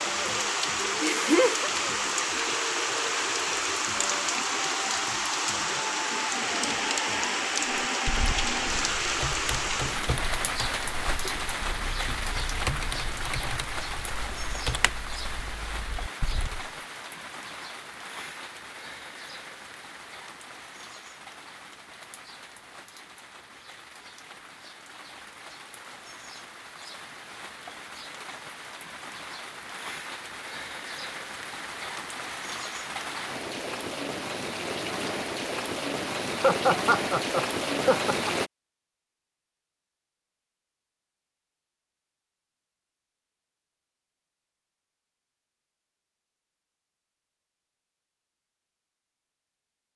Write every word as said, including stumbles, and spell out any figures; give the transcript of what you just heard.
(no speech)